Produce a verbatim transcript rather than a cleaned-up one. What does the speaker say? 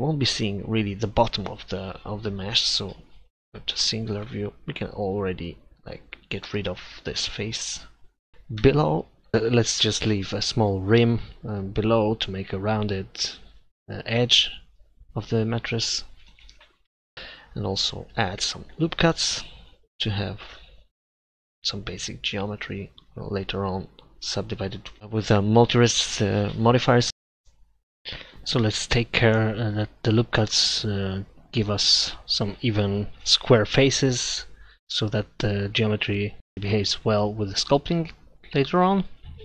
won't be seeing really the bottom of the of the mesh, so with a singular view we can already like get rid of this face. Below, uh, let's just leave a small rim uh, below to make a rounded uh, edge of the mattress, and also add some loop cuts to have some basic geometry later on subdivided with the multi-rest uh, modifiers. So let's take care uh, that the loop cuts uh, give us some even square faces so that the geometry behaves well with the sculpting later on.